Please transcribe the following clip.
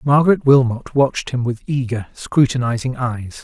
Margaret Wilmot watched him with eager, scrutinising eyes.